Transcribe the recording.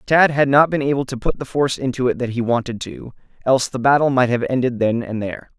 Tad had not been able to put the force into it that he wanted to, else the battle might have ended then and there.